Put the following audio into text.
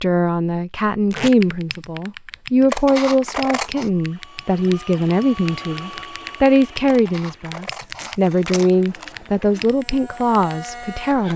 chapter on the cat and cream principle. You a poor little starved kitten that he's given everything to, that he's carried in his breast, never dreaming that those little pink claws could tear out